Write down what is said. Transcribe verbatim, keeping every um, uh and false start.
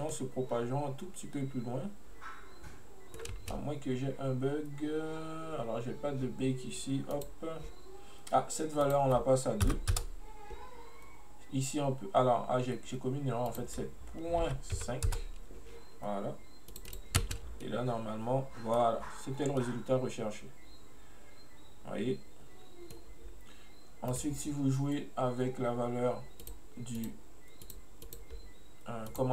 en se propageant un tout petit peu plus loin. À moins que j'ai un bug. Alors j'ai pas de bake ici. Hop. Ah, cette valeur on la passe à deux. Ici on peut. Alors, ah, j'ai commis une erreur en fait, c'est zéro virgule cinq. Voilà. Et là normalement, voilà, c'était le résultat recherché. Vous voyez. Ensuite, si vous jouez avec la valeur du euh, comment